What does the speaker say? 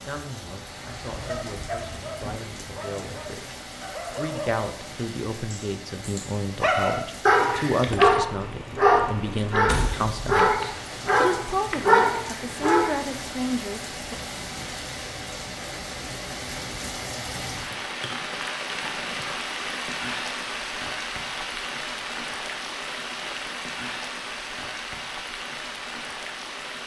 Down the house, I saw Edward riding to the railway bridge. 3 galloped through the open gates of New Oriental College. 2 others dismounted and began running house to house. It is probable that the same dreaded strangers